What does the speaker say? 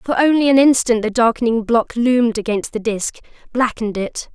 For only an instant the darkening block loomed against the disk, blackened it.